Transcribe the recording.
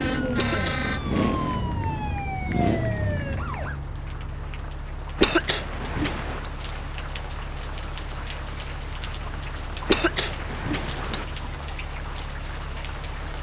(no speech)